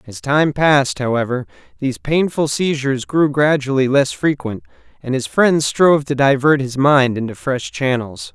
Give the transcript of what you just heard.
As time passed, however, these painful seizures grew gradually less frequent, and his friends strove to divert his mind into fresh channels.